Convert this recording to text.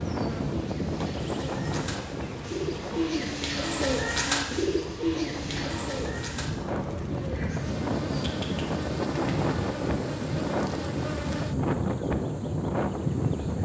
(no speech)